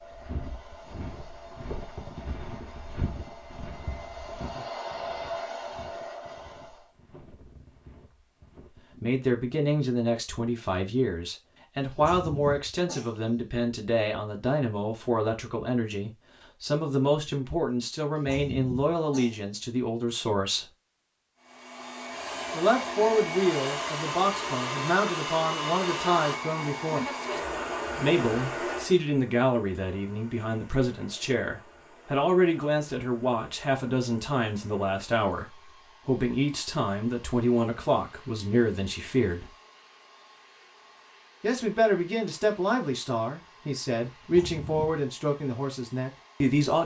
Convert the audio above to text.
made their beginnings in the next 25 years, and while the more extensive of them depend today on the dynamo for electrical energy, some of the most important still remain in loyal allegiance to the older source. The left forward wheel of the boxcar had mounted upon one of the ties thrown before. Mabel, seated in the gallery that evening behind the president's chair, had already glanced at her watch half a dozen times in the last hour, hoping each time that 21 o'clock was nearer than she feared. "Guess we'd better begin to step lively, Star," he said, reaching forward and stroking the horse's neck. "These ought